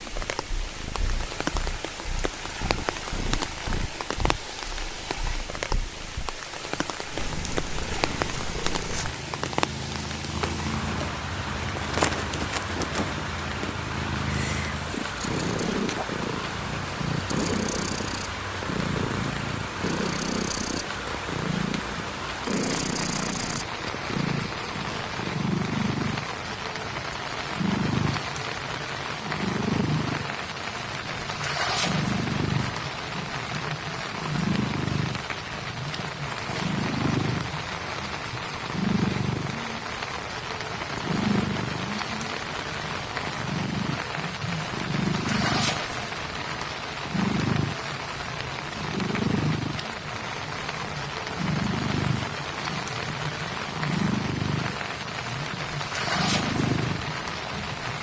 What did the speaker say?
(no speech)